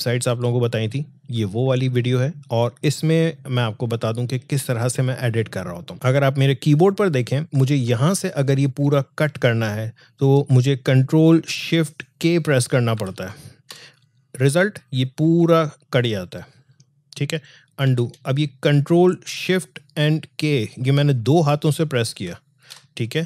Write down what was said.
Websites आप लोगों को बताई थी, ये वो वाली वीडियो है और इसमें मैं आपको बता दूं कि किस तरह से मैं एडिट कर रहा होता हूं। अगर आप मेरे कीबोर्ड पर देखें, मुझे यहां से अगर ये पूरा कट करना है तो मुझे Ctrl+Shift+K प्रेस करना पड़ता है। रिजल्ट ये पूरा कट जाता है, ठीक है। अंडू, अब ये Ctrl+Shift+K ये मैंने 2 हाथों से प्रेस किया, ठीक है।